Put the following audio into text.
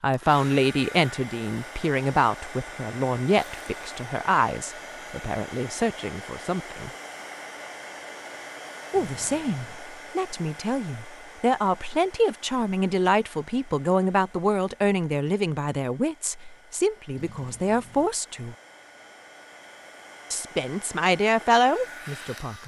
I found Lady Enterdean peering about with her lorgnette fixed to her eyes, apparently searching for something. All the same, let me tell you, there are plenty of charming and delightful people going about the world earning their living by their wits, simply because they are forced to. Spence, my dear fellow, Mr. Parker